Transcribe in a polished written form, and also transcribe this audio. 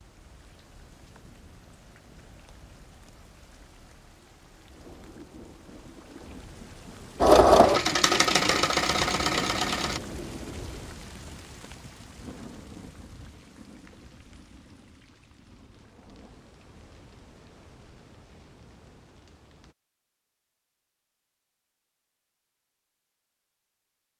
(no speech)